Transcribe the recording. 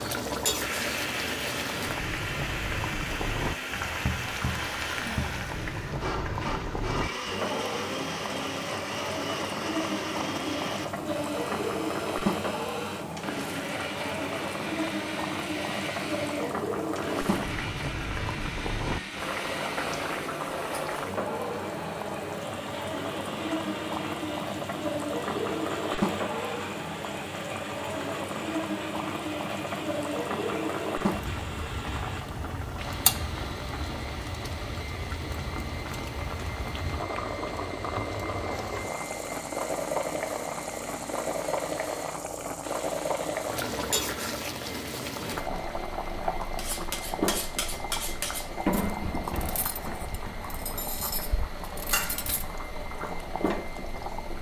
(no speech)